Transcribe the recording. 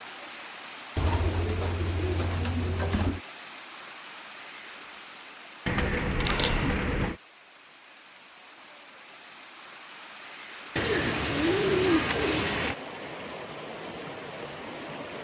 (no speech)